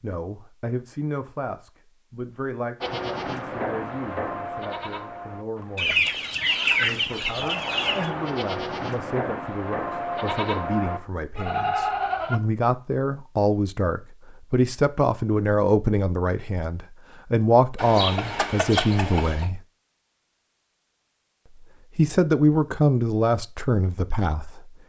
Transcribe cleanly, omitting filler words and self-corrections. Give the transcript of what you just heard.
No, I have seen no flask, but very likely I do select the lower morning. And as for powder, I have little left. I must save that for the roast, lest I get a beating for my pains. When we got there, all was dark, but he stepped off into a narrow opening on the right hand, and walked on as if he knew the way. He said that we were come to the last turn of the path.